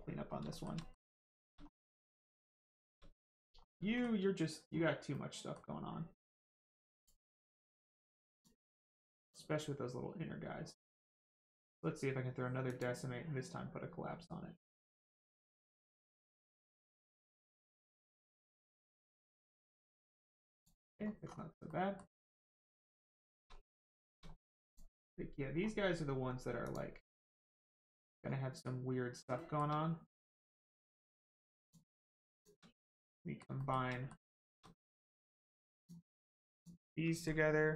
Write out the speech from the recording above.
clean up on this one. You got too much stuff going on. Especially with those little inner guys. Let's see if I can throw another decimate and this time put a collapse on it. Okay, that's not so bad. But yeah, these guys are the ones that are like gonna have some weird stuff going on. We combine these together.